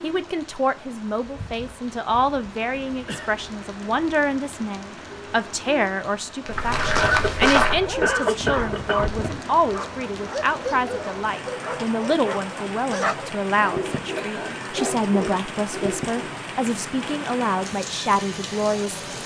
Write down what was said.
He would contort his mobile face into all the varying expressions of wonder and dismay, of terror or stupefaction, and his entrance to the children's ward was always greeted with outcries of delight when the little ones were well enough to allow such freedom. She said in a breathless whisper, as if speaking aloud might shatter the glorious